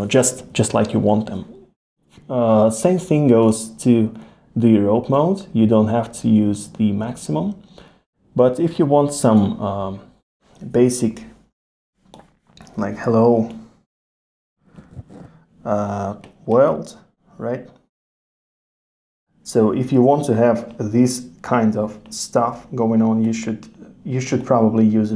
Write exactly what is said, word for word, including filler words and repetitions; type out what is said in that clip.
just, just like you want them. Uh, same thing goes to the rope mode. You don't have to use the maximum. But if you want some um, basic, like hello uh, world, right? So if you want to have this kind of stuff going on, you should you should probably use